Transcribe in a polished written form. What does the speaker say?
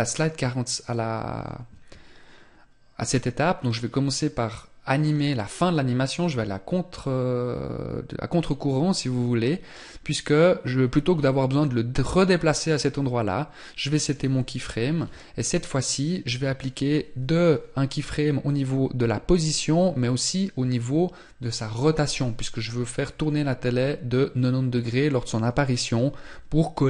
slide 40, à cette étape, donc je vais commencer par animer la fin de l'animation. Je vais aller à contre-courant si vous voulez, puisque plutôt que d'avoir besoin de le redéplacer à cet endroit-là, je vais setter mon keyframe et cette fois-ci, je vais appliquer un keyframe au niveau de la position, mais aussi au niveau de sa rotation, puisque je veux faire tourner la télé de 90 degrés lors de son apparition pour coller